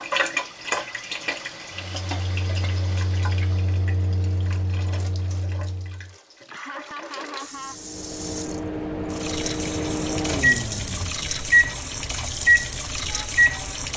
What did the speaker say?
(no speech)